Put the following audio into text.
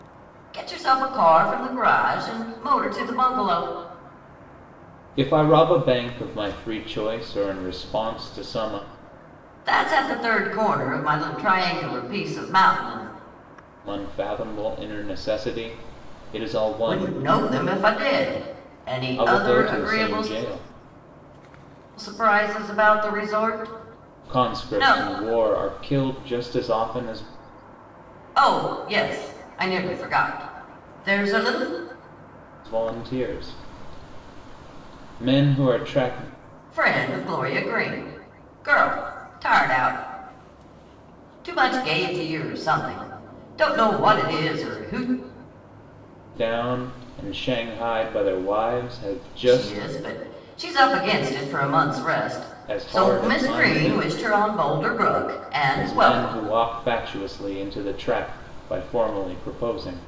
Get yourself a car from the garage and motor to the bungalow. If I rob a bank of my free choice or in response to some... That's at the third corner of my little triangular piece of mountain. Unfathomable inner necessity. It is all one. Wouldn't know them if I did. Any other agreeable surprises about the resort? Conscripts in war are killed just as often as... Oh, yes. I nearly forgot. There's a little... Volunteers. Men who are tracked... Friend of Gloria Green. Girl. Tired out. Too much gaiety or something. Don't know what it is or who... Down and shanghaied by their wives have just... She is, but she's up against it for a month's rest. So Miss Green wished her on Boulder Brook, and welcome. Men who walk fatuously into the trap by formally proposing.